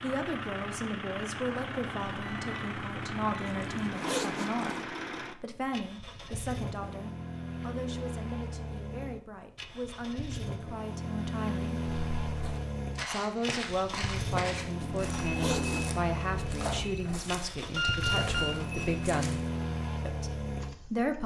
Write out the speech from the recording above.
The other girls and the boys were like their father in taking part in all the entertainments that went on. But Fanny, the second daughter, although she was admitted to be very bright, was unusually quiet and retiring. Salvos of welcome were fired from the fort cannon by a half-breed shooting his musket into the touch hole of the big gun. Thereupon